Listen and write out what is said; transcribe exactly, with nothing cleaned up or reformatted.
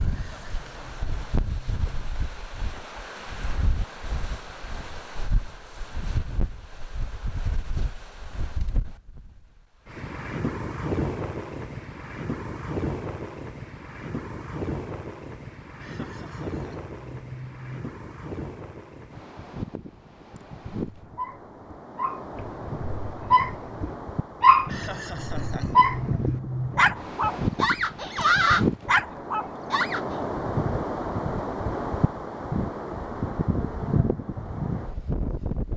(no speech)